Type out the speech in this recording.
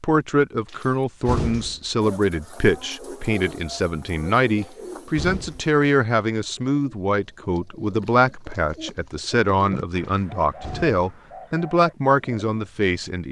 portrait of Colonel Thornton's celebrated Pitch, painted in 1790, presents a terrier having a smooth white coat with a black patch at the set-on of the undocked tail and black markings on the face and